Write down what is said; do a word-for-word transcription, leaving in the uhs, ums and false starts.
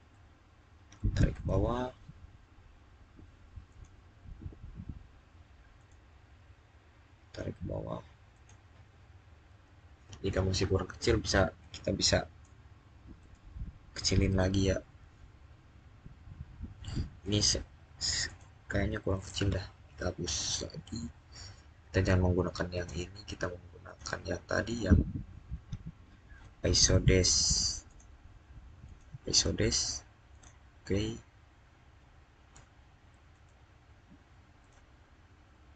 tarik ke bawah. Tarik ke bawah. Jika masih kurang kecil bisa kita bisa kecilin lagi ya. Ini kayaknya kurang kecil dah, kita hapus lagi. Kita jangan menggunakan yang ini, kita menggunakan yang tadi yang isodes isodes oke okay.